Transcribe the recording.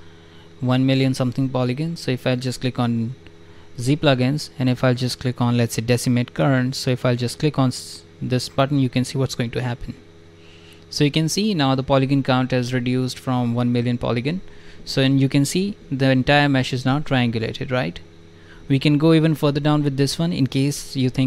1 million something polygons. So if I just click on Z plugins, and if I just click on, let's say, decimate current, so if I just click on this button, you can see what's going to happen. So you can see now the polygon count has reduced from 1 million polygon. So, and you can see the entire mesh is now triangulated, right? We can go even further down with this one in case you think